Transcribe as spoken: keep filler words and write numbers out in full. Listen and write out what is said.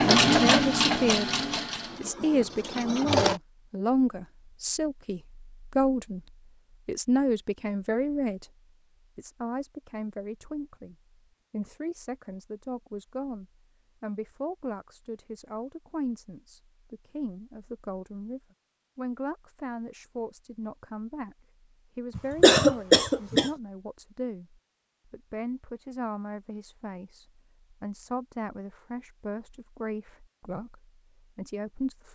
His tail disappeared. Its ears became long, longer, silky, golden. Its nose became very red. Its eyes became very twinkly. In three seconds the dog was gone, and before Gluck stood his old acquaintance, the King of the Golden River. When Gluck found that Schwartz did not come back, he was very sorry and did not know what to do. But Ben put his arm over his face and sobbed out with a fresh burst of grief, "Gluck," and he opened the